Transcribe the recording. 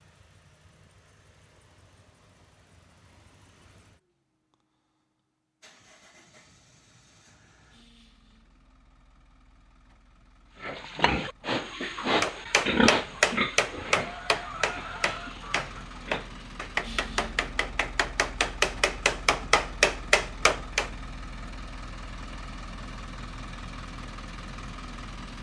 (no speech)